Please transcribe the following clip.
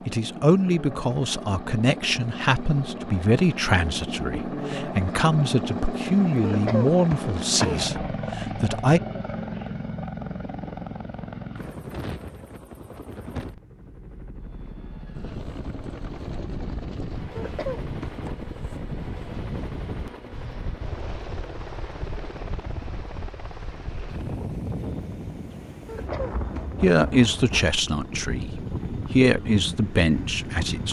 It is only because our connection happens to be very transitory and comes at a peculiarly mournful season that I Here is the chestnut tree. Here is the bench at its